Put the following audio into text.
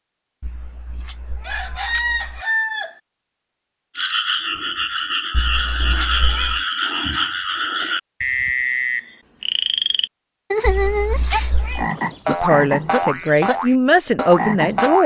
Carla, said Grace, you mustn't open that door.